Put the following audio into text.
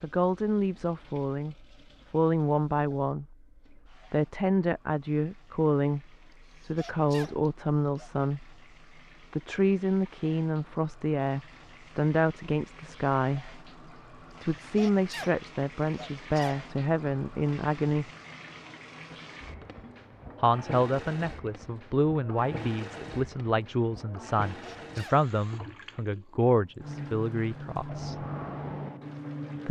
The golden leaves are falling, falling one by one, their tender adieu calling to the cold autumnal sun. The trees in the keen and frosty air stand out against the sky. It would seem they stretch their branches bare to heaven in agony. Hans held up a necklace of blue and white beads that glistened like jewels in the sun. In front of them hung a gorgeous filigree cross.